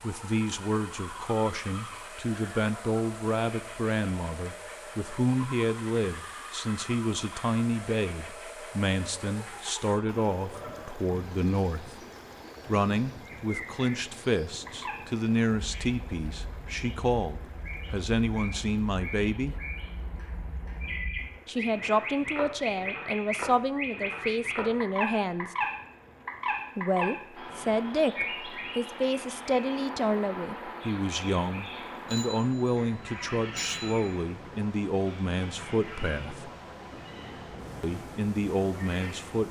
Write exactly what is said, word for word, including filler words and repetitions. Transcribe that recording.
With these words of caution to the bent old rabbit grandmother with whom he had lived since he was a tiny babe, Manston started off toward the north. Running with clenched fists to the nearest teepees, she called, "Has anyone seen my baby?" She had dropped into a chair and was sobbing with her face hidden in her hands. "Well," said Dick, his face steadily turned away. He was young and unwilling to trudge slowly in the old man's footpath. In the old man's footpath.